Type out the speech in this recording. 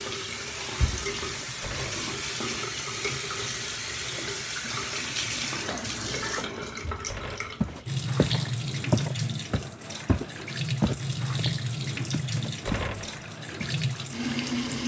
(no speech)